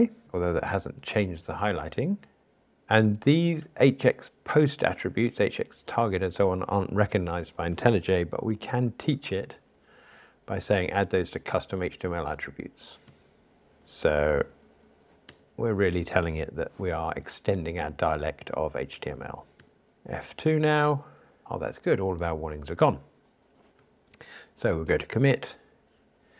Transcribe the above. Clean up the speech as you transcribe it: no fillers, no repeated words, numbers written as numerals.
although that hasn't changed the highlighting. And these HX post attributes, HX target and so on, aren't recognized by IntelliJ, but we can teach it by saying add those to custom HTML attributes. So we're really telling it that we are extending our dialect of HTML. F2 now. Oh, that's good. All of our warnings are gone. So we'll go to commit.